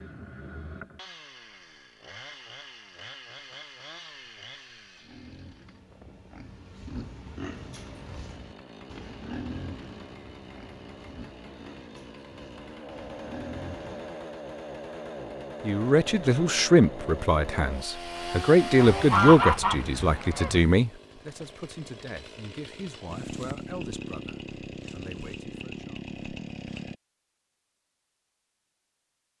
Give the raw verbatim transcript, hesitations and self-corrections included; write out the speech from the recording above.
"You wretched little shrimp," replied Hans. "A great deal of good your gratitude is likely to do me. Let us put him to death and give his wife to our eldest brother." And they waited for a chance.